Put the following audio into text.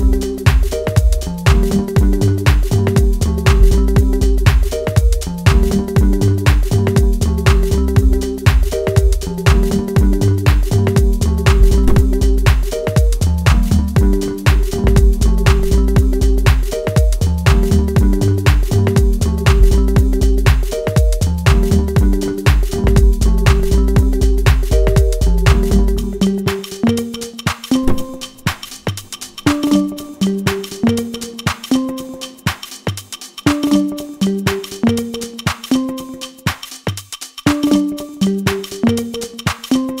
(no speech)